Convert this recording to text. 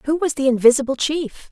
Who was the invisible chief?